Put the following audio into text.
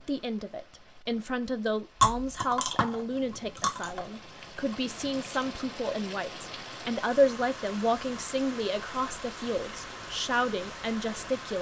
the end of it, in front of the almshouse and the lunatic asylum, could be seen some people in white, and others like them walking singly across the fields, shouting and gesticulating.